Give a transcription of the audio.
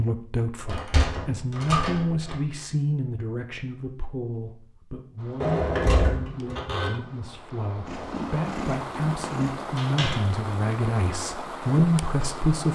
looked doubtful, as nothing was to be seen in the direction of the pole but one apparently relentless flow, backed by absolute mountains of ragged ice, one precipice of